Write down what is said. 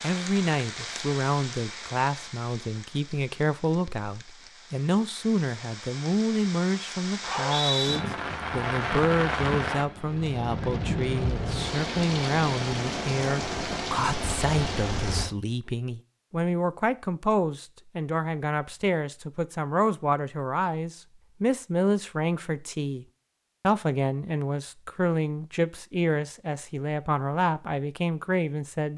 Every night it flew around the glass mountain, keeping a careful lookout. And no sooner had the moon emerged from the clouds than the bird rose up from the apple tree and, circling around in the air, caught sight of the sleeping. When we were quite composed, and Dora had gone upstairs to put some rose water to her eyes, Miss Millis rang for tea. Self again, and was curling Jip's ears as he lay upon her lap, I became grave and said,